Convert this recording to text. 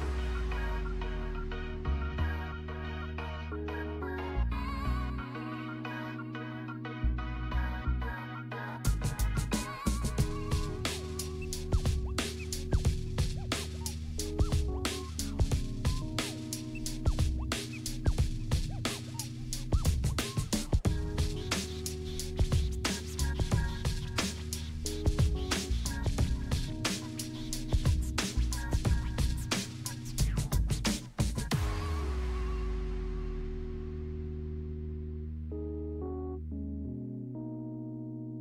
(no speech)